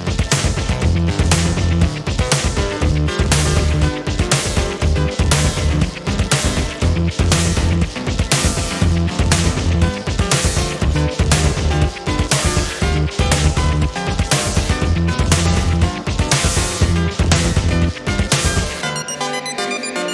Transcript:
(no speech)